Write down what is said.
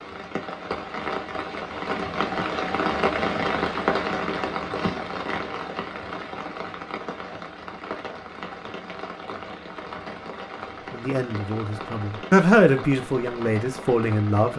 The end of all his trouble. I've heard of beautiful young ladies falling in love